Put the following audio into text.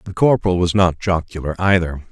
The corporal was not jocular either.